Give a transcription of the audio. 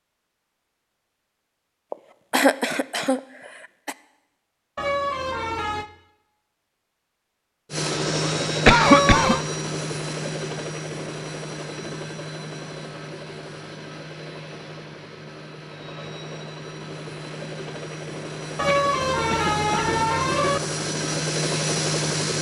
(no speech)